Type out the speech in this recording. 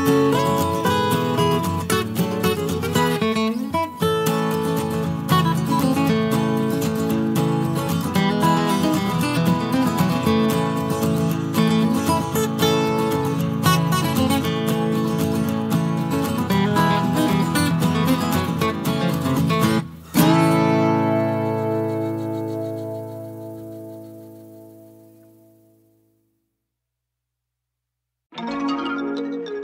(no speech)